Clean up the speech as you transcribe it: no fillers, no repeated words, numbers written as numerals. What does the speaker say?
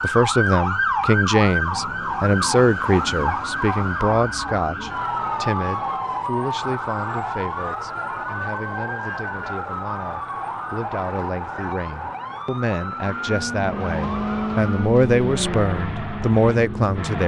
The first of them, King James, an absurd creature, speaking broad Scotch, timid, foolishly fond of favorites, and having none of the dignity of a monarch, lived out a lengthy reign. Men act just that way, and the more they were spurned, the more they clung to their